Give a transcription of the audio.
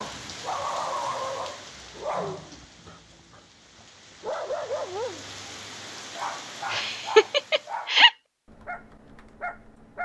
(no speech)